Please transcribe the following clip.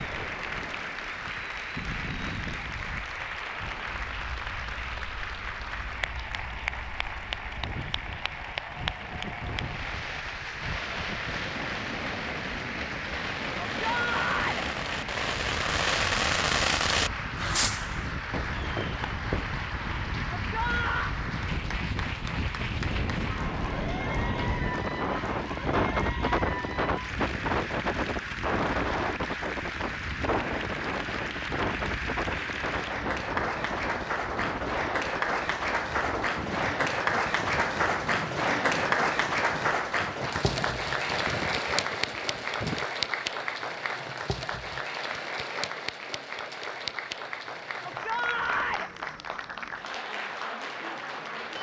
(no speech)